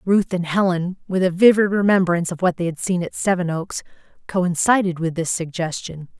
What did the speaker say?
Ruth and Helen, with a vivid remembrance of what they had seen at Sevenoaks, coincided with this suggestion.